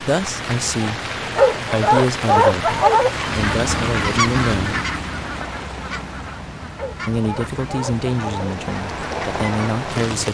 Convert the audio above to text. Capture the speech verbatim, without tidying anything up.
Thus, I see, ideas are developing, and thus have I written them down. And any difficulties and dangers in the journey, that they may not carry such